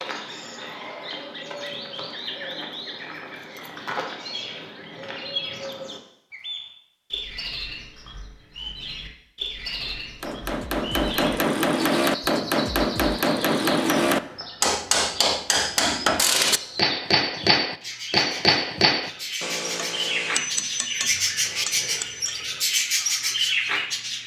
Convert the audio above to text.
(no speech)